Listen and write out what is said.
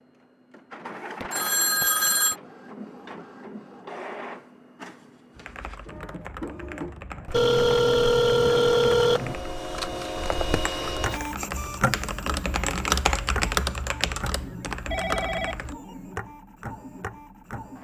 (no speech)